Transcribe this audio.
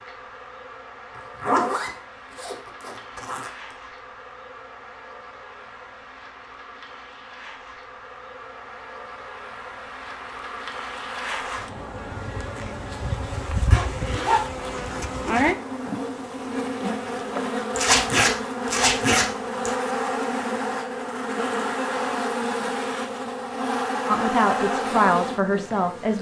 Without its trials for herself as